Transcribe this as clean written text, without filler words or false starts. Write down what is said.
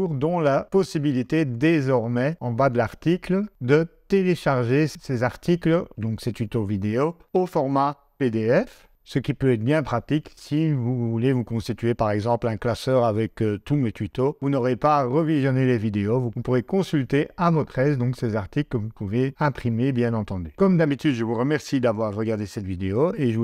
dont la possibilité désormais, en bas de l'article, de télécharger ces articles, donc ces tutos vidéo, au format PDF. Ce qui peut être bien pratique si vous voulez vous constituer par exemple un classeur avec tous mes tutos. Vous n'aurez pas à revisionner les vidéos, vous pourrez consulter à votre aise donc ces articles que vous pouvez imprimer bien entendu. Comme d'habitude, je vous remercie d'avoir regardé cette vidéo et je vous